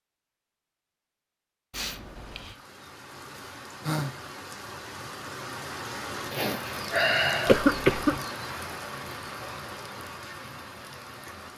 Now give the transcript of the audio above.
(no speech)